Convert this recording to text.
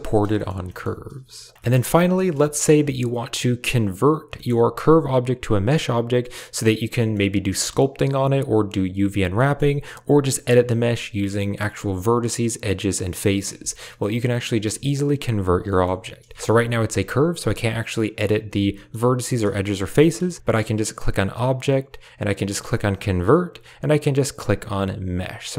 supported on curves. And then finally, let's say that you want to convert your curve object to a mesh object so that you can maybe do sculpting on it or do UV unwrapping or just edit the mesh using actual vertices, edges, and faces. Well, you can actually just easily convert your object. So right now it's a curve, so I can't actually edit the vertices or edges or faces, but I can just click on object and I can just click on convert and I can just click on mesh. So